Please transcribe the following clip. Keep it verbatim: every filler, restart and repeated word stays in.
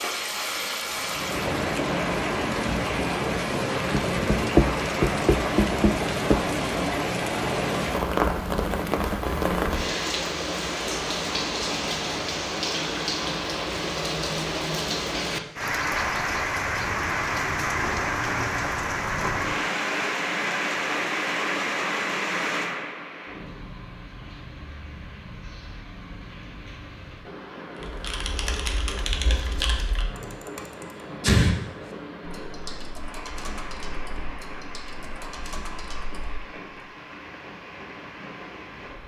(no speech)